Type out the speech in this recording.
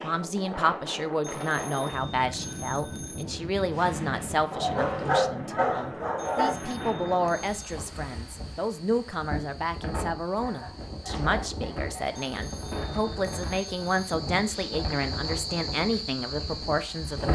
Mom Z and Papa Sherwood could not know how bad she felt, and she really was not selfish enough to wish them to know. These people below are Estra's friends. Those newcomers are back in Savarona. Much bigger, said Nan. Hopeless of making one so densely ignorant understand anything of the proportions of the